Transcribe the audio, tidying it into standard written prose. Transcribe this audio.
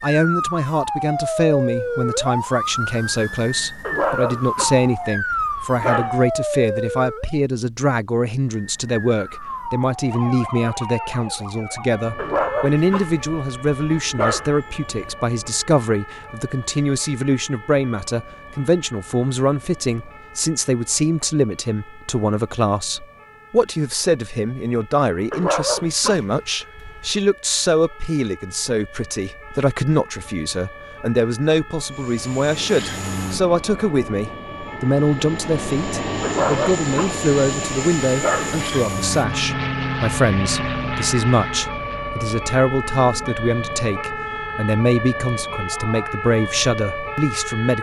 I own that my heart began to fail me when the time for action came so close, but I did not say anything, for I had a greater fear that if I appeared as a drag or a hindrance to their work, they might even leave me out of their councils altogether. When an individual has revolutionized therapeutics by his discovery of the continuous evolution of brain matter, conventional forms are unfitting, since they would seem to limit him to one of a class. What you have said of him in your diary interests me so much. She looked so appealing and so pretty that I could not refuse her, and there was no possible reason why I should, so I took her with me. The men all jumped to their feet. The Godalming flew over to the window and threw up the sash. My friends, this is much. It is a terrible task that we undertake, and there may be consequence to make the brave shudder, at least from medical